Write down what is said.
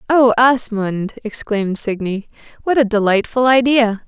"Oh, Asmund," exclaimed Signy, "what a delightful idea!